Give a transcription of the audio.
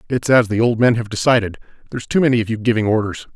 It's as the old men have decided. There's too many of you giving orders.